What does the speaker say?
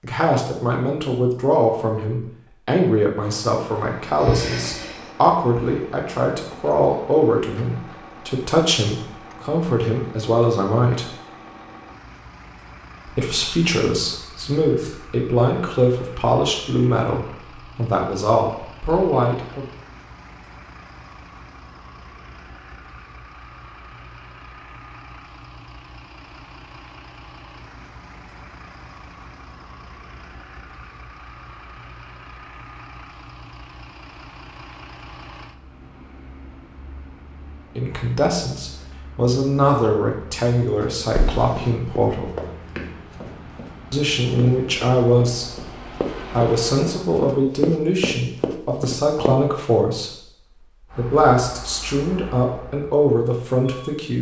aghast at my mental withdrawal from him, angry at myself for my callousness. Awkwardly, I tried to crawl over to him, to touch him, comfort him as well as I might. It was featureless, smooth, a blind cliff of polished blue metal, and that was all. Pearl white, incandescence was another rectangular cyclopean portal, position in which I was sensible of a diminution of the cyclonic force. The blast streamed up and over the front of the cube.